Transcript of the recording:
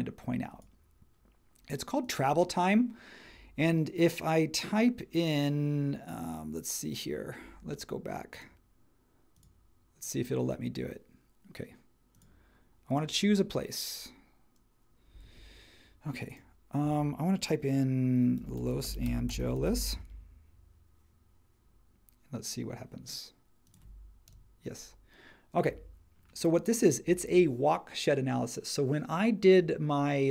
to point out. It's called travel time. And if I type in, let's see here, let's go back. Let's see if it'll let me do it. Okay. I want to choose a place. Okay. I want to type in Los Angeles. Let's see what happens. Yes. Okay. So what this is, it's a walk shed analysis. So when I did my